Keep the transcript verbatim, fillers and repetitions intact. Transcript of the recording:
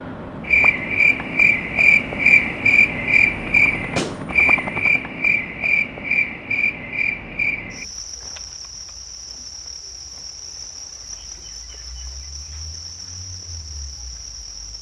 (no speech)